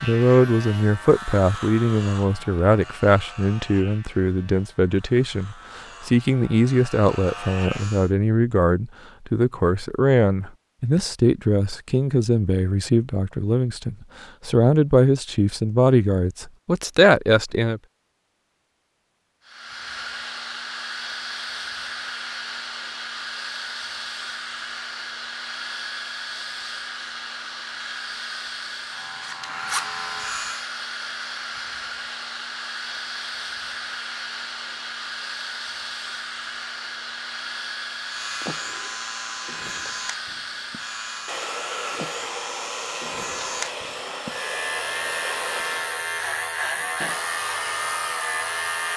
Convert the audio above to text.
The road was a mere footpath leading in the most erratic fashion into and through the dense vegetation, seeking the easiest outlet from it without any regard to the course it ran. In this state dress, King Cazembe received Dr. Livingstone, surrounded by his chiefs and bodyguards. "What's that?" asked Anip.